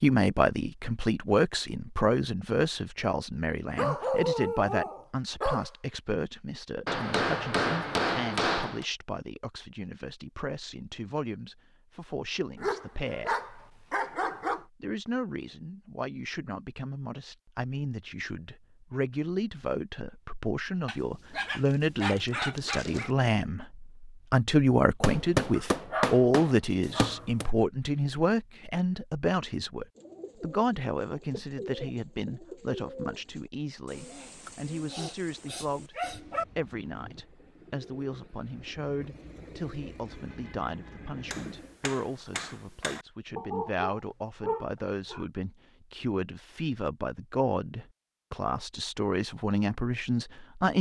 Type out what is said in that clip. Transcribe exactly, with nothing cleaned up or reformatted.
You may buy the complete works in prose and verse of Charles and Mary Lamb, edited by that unsurpassed expert, Mister Thomas Hutchinson, and published by the Oxford University Press in two volumes for four shillings the pair. There is no reason why you should not become a modest... I mean that you should regularly devote a proportion of your learned leisure to the study of Lamb, until you are acquainted with all that is important in his work and about his work. The god, however, considered that he had been let off much too easily, and he was mysteriously flogged every night, as the wheels upon him showed, till he ultimately died of the punishment. There were also silver plates which had been vowed or offered by those who had been cured of fever by the god. Classed as stories of warning apparitions are